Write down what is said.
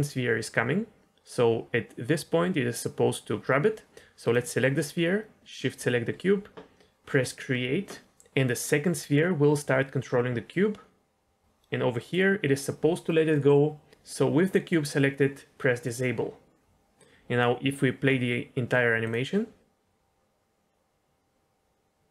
sphere is coming. So at this point, it is supposed to grab it. So let's select the sphere, shift select the cube, press create, and the second sphere will start controlling the cube. And over here, it is supposed to let it go. So with the cube selected, press disable. And now if we play the entire animation,